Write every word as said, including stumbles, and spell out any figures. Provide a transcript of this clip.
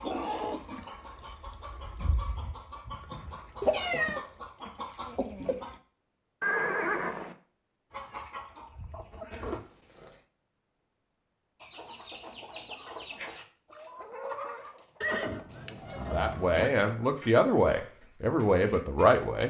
That way, and looks the other way. Every way but the right way.